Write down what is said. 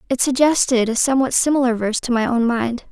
It suggested a somewhat similar verse to my own mind.